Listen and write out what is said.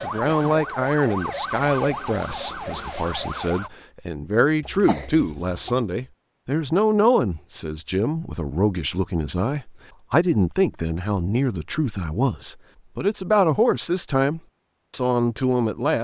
The ground like iron and the sky like brass, as the parson said, and very true, too, last Sunday. There's no knowing, says Jim, with a roguish look in his eye. I didn't think then how near the truth I was. But it's about a horse this time. It's on to him at last.